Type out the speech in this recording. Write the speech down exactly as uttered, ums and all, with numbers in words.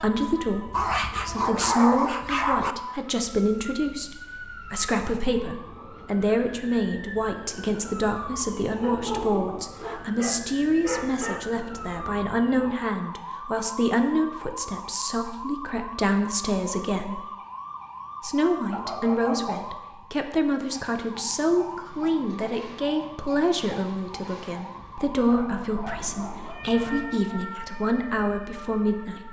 Under the door, something small and white had just been introduced. A scrap of paper, and there it remained white against the darkness of the unwashed boards, a mysterious message left there by an unknown hand, whilst the unknown footsteps softly crept down the stairs again. Snow White and Rose Red kept their mother's cottage so clean that it gave pleasure only to look in. The door of your prison every evening at one hour before midnight